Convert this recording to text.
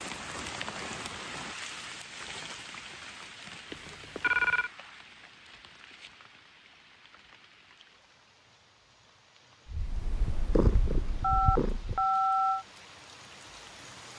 (no speech)